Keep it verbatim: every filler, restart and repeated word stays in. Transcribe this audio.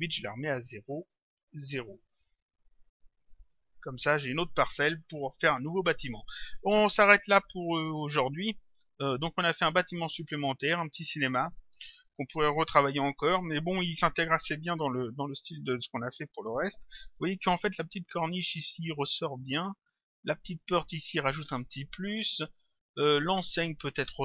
huit, je les remets à zéro, zéro. Comme ça, j'ai une autre parcelle pour faire un nouveau bâtiment. On s'arrête là pour euh, aujourd'hui. Euh, donc on a fait un bâtiment supplémentaire, un petit cinéma, qu'on pourrait retravailler encore, mais bon, il s'intègre assez bien dans le, dans le style de ce qu'on a fait pour le reste. Vous voyez qu'en fait, la petite corniche ici ressort bien. La petite porte ici rajoute un petit plus. Euh, L'enseigne peut être